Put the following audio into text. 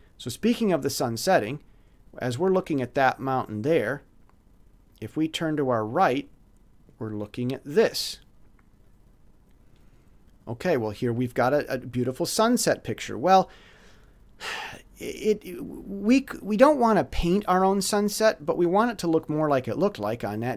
So speaking of the sun setting, as we're looking at that mountain there, if we turn to our right, we're looking at this. Okay, well here we've got a beautiful sunset picture. Well, we don't want to paint our own sunset, but we want it to look more like it looked like on Nat